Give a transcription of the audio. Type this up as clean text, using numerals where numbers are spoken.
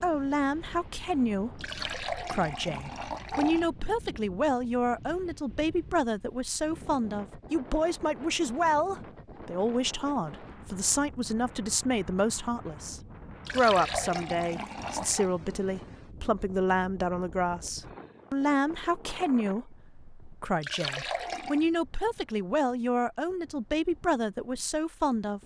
"Oh, Lamb, how can you?" cried Jane, "when you know perfectly well you're our own little baby brother that we're so fond of. You boys might wish as well." They all wished hard, for the sight was enough to dismay the most heartless. "Grow up someday," said Cyril bitterly, plumping the lamb down on the grass. "Lamb, how can you?" cried Jane, "when you know perfectly well you're our own little baby brother that we're so fond of.